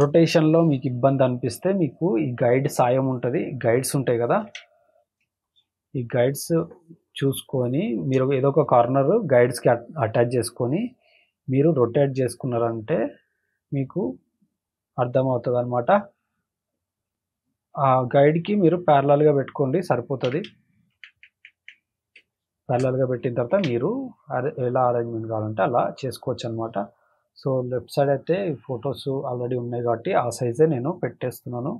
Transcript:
రొటేషన్లో మీకు ఇబ్బంది అనిపిస్తే మీకు ఈ గైడ్ సాయం ఉంటుంది. గైడ్స్ ఉంటాయి కదా, ఈ గైడ్స్ చూసుకొని మీరు ఏదో ఒక కార్నర్ గైడ్స్కి అటాచ్ చేసుకొని మీరు రొటేట్ చేసుకున్నారంటే మీకు అర్థమవుతుంది అన్నమాట. ఆ గైడ్కి మీరు ప్యారలల్గా పెట్టుకోండి సరిపోతుంది. ప్యారలల్గా పెట్టిన తర్వాత మీరు ఎలా అరేంజ్మెంట్ కావాలంటే అలా చేసుకోవచ్చు అనమాట. సో లెఫ్ట్ సైడ్ అయితే ఫొటోస్ ఆల్రెడీ ఉన్నాయి కాబట్టి ఆ సైజే నేను పెట్టేస్తున్నాను.